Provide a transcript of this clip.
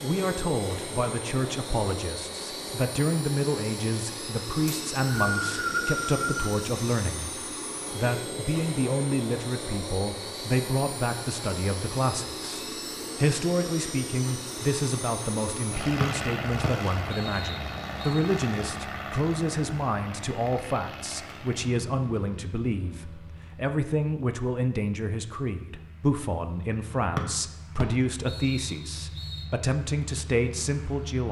We are told by the church apologists that during the Middle Ages, the priests and monks kept up the torch of learning, that being the only literate people, they brought back the study of the classics. Historically speaking, this is about the most impudent statement that one could imagine. The religionist closes his mind to all facts which he is unwilling to believe, everything which will endanger his creed. Buffon in France produced a thesis attempting to state simple geological